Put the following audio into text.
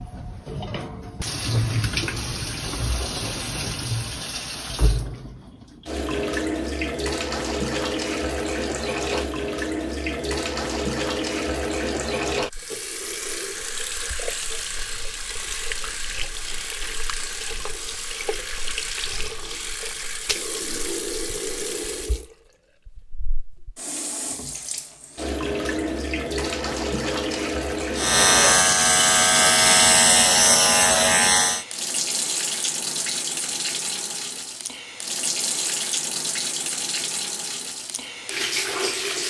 (no speech)